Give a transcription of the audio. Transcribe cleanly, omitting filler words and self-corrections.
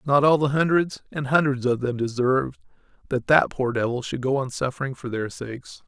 Not all the hundreds and hundreds of them deserved that poor devil should go on suffering for their sakes.